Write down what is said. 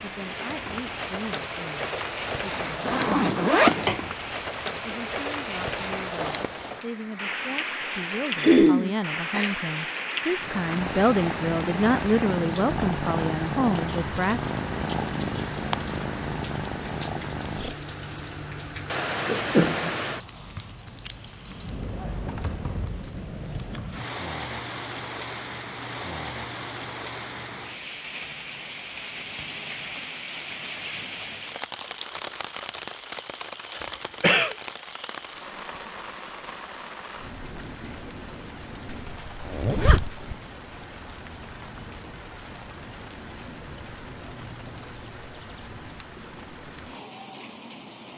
Listen, I eat dreams. Leaving a distressed, bewildered Pollyanna behind him. This time, Beldingsville did not literally welcome Pollyanna home with brass.